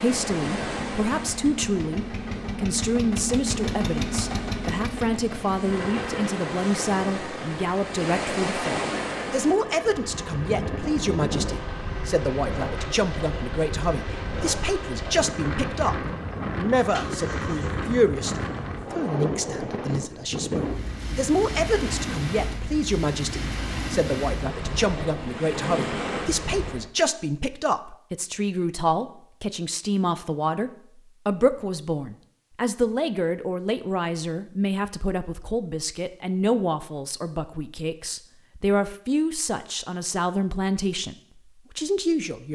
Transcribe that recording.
Hastily, perhaps too truly, construing the sinister evidence, the half-frantic father leaped into the bloody saddle and galloped direct for the foe. "There's more evidence to come yet, please your majesty," said the White Rabbit, jumping up in a great hurry. "This paper has just been picked up." "Never," said the Queen furiously, throwing an inkstand at the lizard as she spoke. "There's more evidence to come yet, please your majesty," said the White Rabbit, jumping up in a great hurry. "This paper has just been picked up." Its tree grew tall, catching steam off the water. A brook was born. As the laggard or late riser may have to put up with cold biscuit and no waffles or buckwheat cakes, there are few such on a southern plantation. Which isn't usual,